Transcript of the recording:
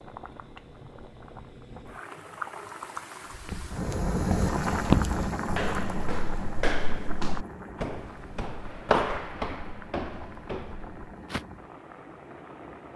(no speech)